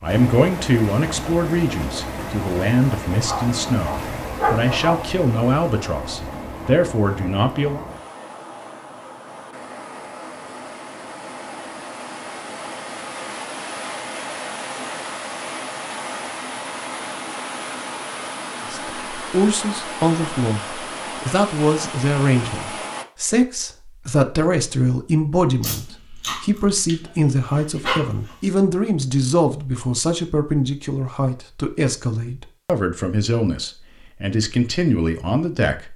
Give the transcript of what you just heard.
I am going to unexplored regions, to the land of mist and snow, but I shall kill no albatross. Therefore, do not be alarmed. Ursus on the floor. That was the arrangement. 6. The terrestrial embodiment. He perceived in the heights of heaven. Even dreams dissolved before such a perpendicular height to escalade. Recovered from his illness, and is continually on the deck